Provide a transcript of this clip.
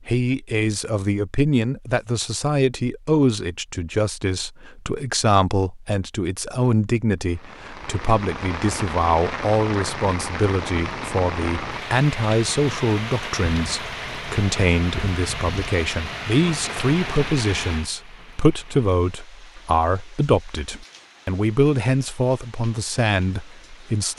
He is of the opinion that the society owes it to justice, to example, and to its own dignity to publicly disavow all responsibility for the anti-social doctrines contained in this publication. These 3 propositions, put to vote, are adopted, and we build henceforth upon the sand instead